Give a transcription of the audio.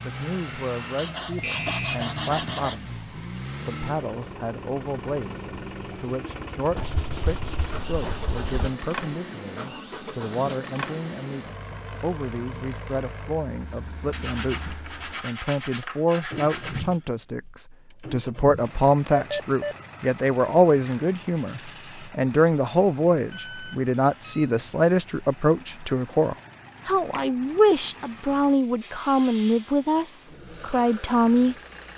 The canoes were of red cedar and flat bottoms. The paddles had oval blades, to which short, quick strokes were given perpendicularly to the water entering and leaving. Over these we spread a flooring of split bamboo, and planted 4 stout tanta sticks to support a palm-thatched roof. Yet they were always in good humor, and during the whole voyage we did not see the slightest approach to a quarrel. "How I wish a brownie would come and live with us!" cried Tommy.